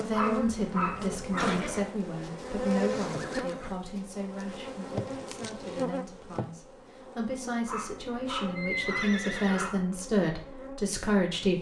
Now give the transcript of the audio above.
They wanted this complex everywhere, but no one would take part in so rash and ill-concerted an enterprise. And besides, the situation in which the king's affairs then stood discouraged even